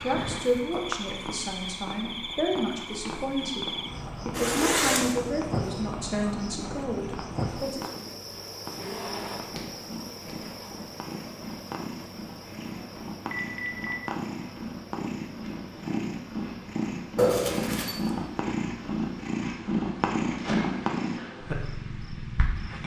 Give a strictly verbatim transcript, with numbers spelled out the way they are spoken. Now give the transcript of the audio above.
Jack stood watching it for some time, very much disappointed, because not only the river was not turned into gold, but it